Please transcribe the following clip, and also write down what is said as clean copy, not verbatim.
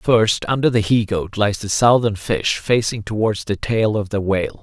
First, under the he-goat lies the southern fish facing towards the tail of the whale.